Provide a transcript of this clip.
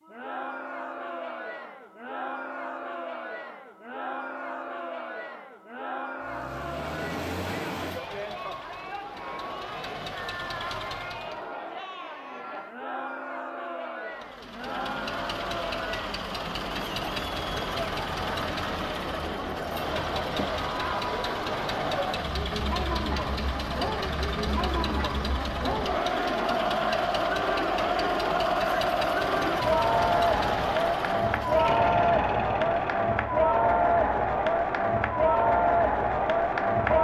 (no speech)